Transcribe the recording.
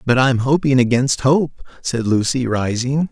"But I'm hoping against hope," said Lucy, rising.